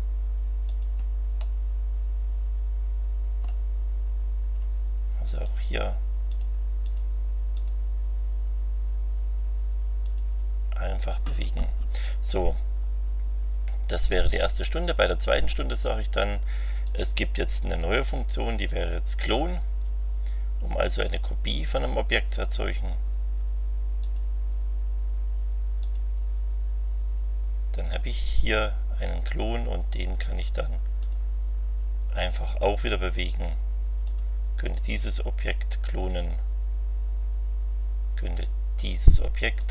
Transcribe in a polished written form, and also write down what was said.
Also auch hier einfach bewegen. So, das wäre die erste Stunde. Bei der zweiten Stunde sage ich dann, es gibt jetzt eine neue Funktion, die wäre jetzt Clone, um also eine Kopie von einem Objekt zu erzeugen. Dann habe ich hier einen Klon und den kann ich dann einfach auch wieder bewegen. Könnte dieses Objekt klonen, könnte dieses Objekt